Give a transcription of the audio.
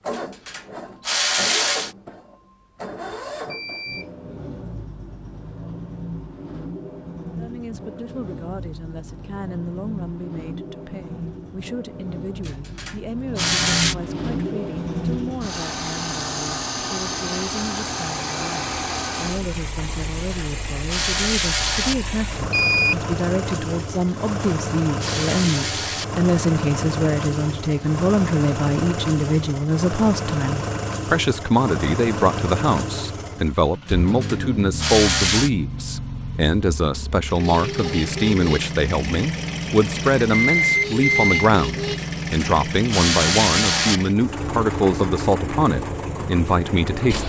Learning is but little regarded unless it can in the long run be made to pay. We should, individually, be aiming to sacrifice quite freely still more of our time value towards the raising of the standard of life. And all that has been said already would follow is that labor, to be attractive, must be directed towards some obviously useful end, unless in cases where it is undertaken voluntarily by each individual as a pastime. Precious commodity they brought to the house, enveloped in multitudinous folds of leaves, and as a special mark of the esteem in which they held me, would spread an immense leaf on the ground, and dropping one by one a few minute particles of the salt upon it, invite me to taste